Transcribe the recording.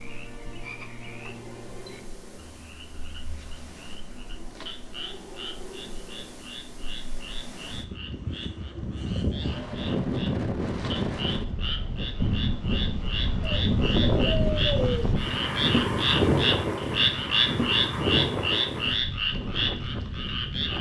(no speech)